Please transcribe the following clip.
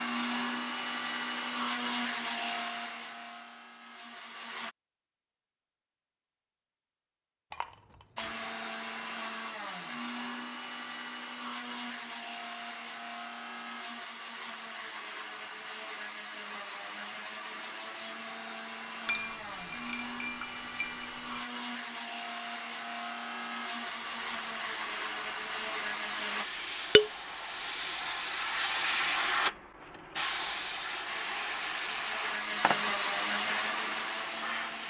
(no speech)